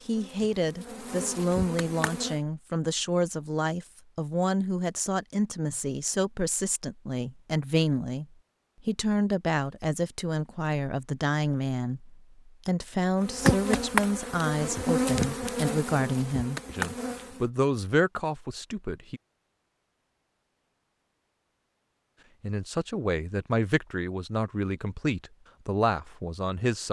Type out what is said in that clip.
He hated this lonely launching from the shores of life of one who had sought intimacy so persistently and vainly. He turned about as if to inquire of the dying man, and found Sir Richmond's eyes open and regarding him. But though Zverkov was stupid, and in such a way that my victory was not really complete. The laugh was on his side.